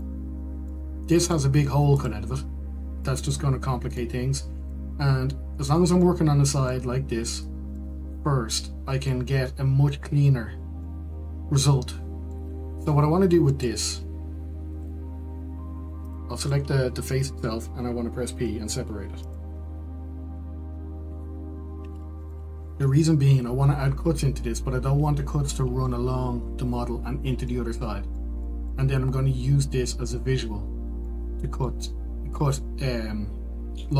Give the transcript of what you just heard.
This has a big hole cut out of it. That's just going to complicate things. And as long as I'm working on the side like this first, I can get a much cleaner result. So what I want to do with this, I'll select the face itself and I want to press P and separate it. The reason being, I want to add cuts into this, but I don't want the cuts to run along the model and into the other side. And then I'm going to use this as a visual to cut